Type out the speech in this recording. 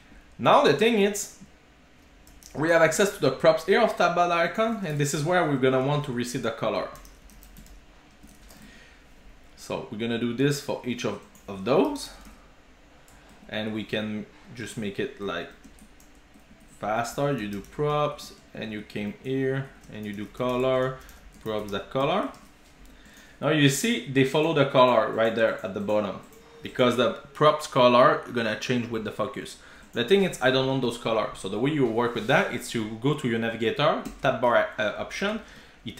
Now the thing is, we have access to the props here of tab icon, and this is where we're gonna want to receive the color. So we're gonna do this for each of those, and we can just make it like faster. You do props, and you came here, and you do color, props that color. Now you see they follow the color right there at the bottom, because the props color is gonna change with the focus. The thing is, I don't want those colors. So the way you work with that is to go to your navigator, tab bar option, you